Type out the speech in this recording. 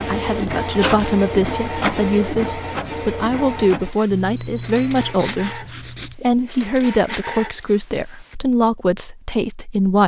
I haven't got to the bottom of this yet," said Eustace, "but I will do before the night is very much older," and he hurried up the corkscrew stair. Captain Lockwood's taste in wine